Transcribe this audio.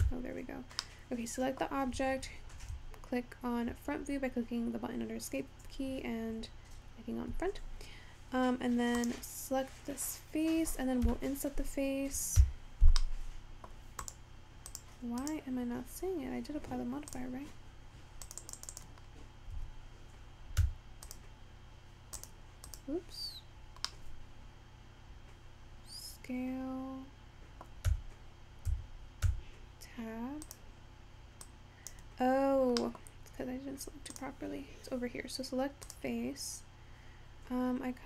Oh, there we go. Okay, select the object, click on front view by clicking the button under escape key and clicking on front. And then select this face, and then we'll inset the face. Why am I not seeing it? I did apply the modifier, right? Oops. Scale. Tab. Oh, it's because I didn't select it properly. It's over here. So select face. I kind